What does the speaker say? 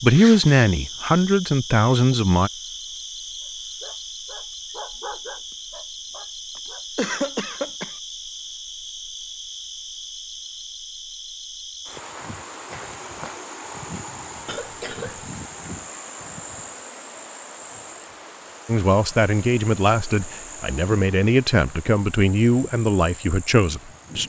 But here is Nanny, hundreds and thousands of miles. Whilst that engagement lasted, I never made any attempt to come between you and the life you had chosen.